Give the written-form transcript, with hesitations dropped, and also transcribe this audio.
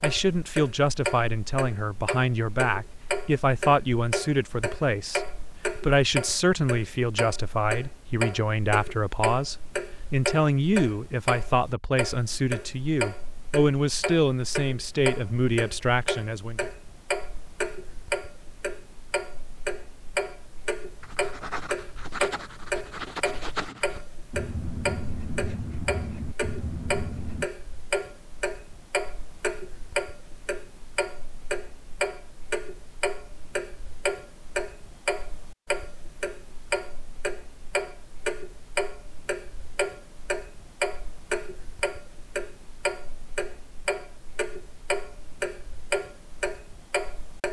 I shouldn't feel justified in telling her behind your back if I thought you unsuited for the place. But I should certainly feel justified, he rejoined after a pause, in telling you if I thought the place unsuited to you. Owen was still in the same state of moody abstraction as when...